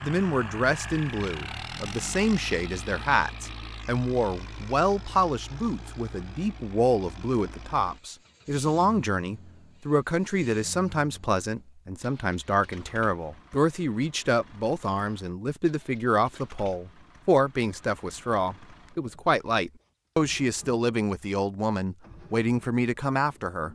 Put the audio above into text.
The men were dressed in blue, of the same shade as their hats, and wore well-polished boots with a deep wool of blue at the tops. It is a long journey through a country that is sometimes pleasant and sometimes dark and terrible. Dorothy reached up both arms and lifted the figure off the pole, for, being stuffed with straw, it was quite light. I suppose she is still living with the old woman, waiting for me to come after her.